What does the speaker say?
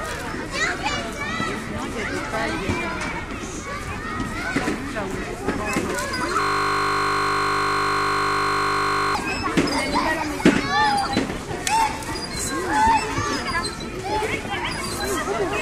(no speech)